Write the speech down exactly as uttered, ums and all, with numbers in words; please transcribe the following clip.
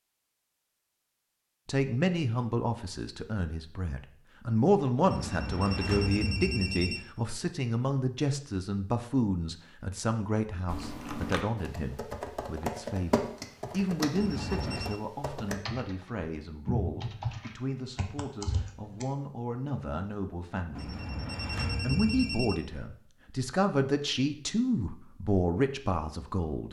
take many humble offices to earn his bread, and more than once had to undergo the indignity of sitting among the jesters and buffoons at some great house that had honoured him with its favour. Even within the cities there were often bloody frays and brawls between the supporters of one or another noble family. And when he boarded her, discovered that she too bore rich bars of gold,